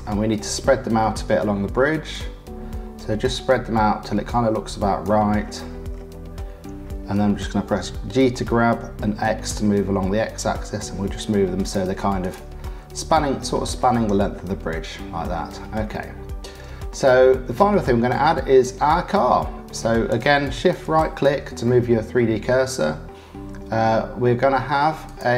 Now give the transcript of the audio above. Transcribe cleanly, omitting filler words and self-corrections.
and we need to spread them out a bit along the bridge. So just spread them out till it kind of looks about right. And then I'm just going to press G to grab and X to move along the X axis, and we'll just move them so they're kind of sort of spanning the length of the bridge like that. Okay. So the final thing we're going to add is our car. So again, shift right click to move your 3D cursor. We're going to have